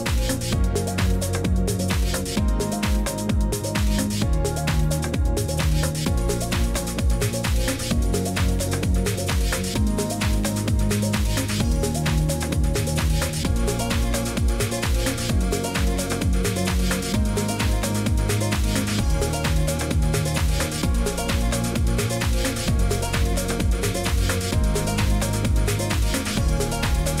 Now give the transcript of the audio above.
(no speech)